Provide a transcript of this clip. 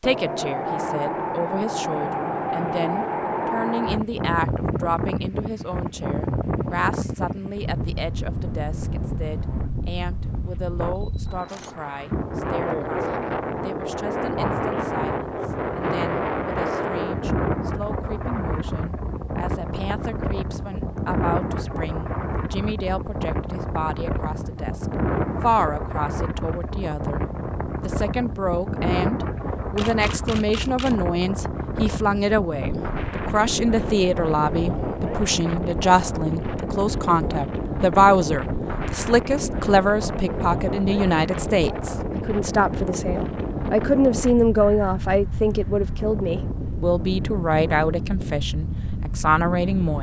"Take a chair," he said, over his shoulder, and then, turning in the act of dropping into his own chair, grasped suddenly at the edge of the desk instead, and, with a low, startled cry, stared across it. There was just an instant's silence, and then, with a strange, slow creeping motion, as a panther creeps when about to spring, Jimmie Dale projected his body across the desk, far across it toward the other. The second broke, and, with an exclamation of annoyance, he flung it away. The crush in the theatre lobby, the pushing, the jostling, the close contact, the Wowzer, the slickest, cleverest pickpocket in the United States. I couldn't stop for the sale. I couldn't have seen them going off. I think it would have killed me. Will be to write out a confession exonerating Moy.